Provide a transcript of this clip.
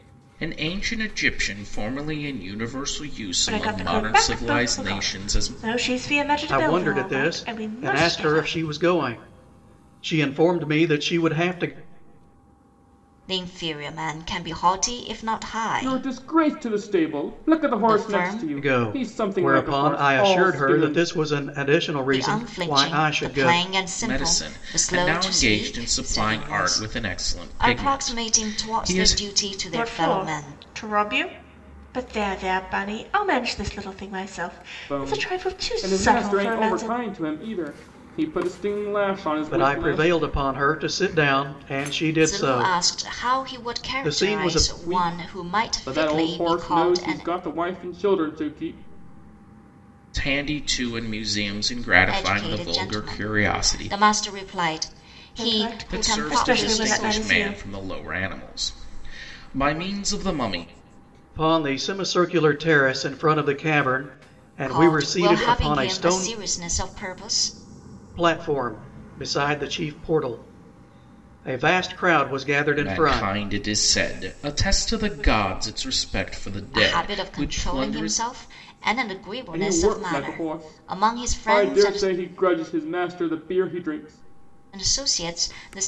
An ancient Egyptian formerly in universal use among modern civilized nations as... I wondered at this and asked her if she was going. She informed me that she would have to... The inferior man can be haughty, if not high. You're a disgrace to the stable. Look at the horse next to you. Go. He's something whereupon like I assured her that this was an additional reason why I should go. And simple, medicine, and now engaged in supplying art with an excellent pigment. Approximating towards their duty to their fellow men. To rob you? But there, Bunny. I'll manage this little thing myself. It's a trifle too subtle for a man's... And his master ain't overkind to him either. He put a stinging lash on his But I prevailed upon her to sit down, and she did so. Asked how he would characterize one who might fitly be called an... He's got the wife and children to keep. It's handy, too, in museums and gratifying the vulgar curiosity. The master replied, he that serves to distinguish man from the lower animals. By means of the mummy. Upon the semicircular terrace in front of the cavern, and we were seated upon a stone... seriousness of purpose. Platform beside the chief portal. A vast crowd was gathered in front. Mankind, it is said, attests to the gods its respect for the dead, a habit of controlling himself, and an agreeableness of manner among his friends. I dare say he grudges his master the beer he drinks. And associates the